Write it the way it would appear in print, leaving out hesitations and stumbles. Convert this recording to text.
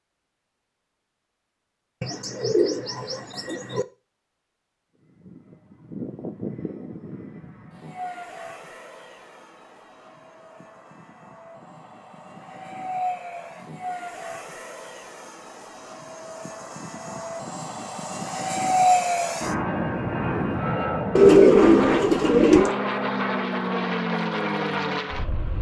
(no speech)